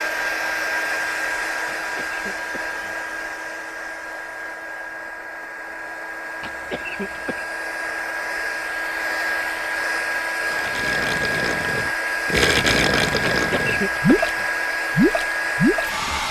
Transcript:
(no speech)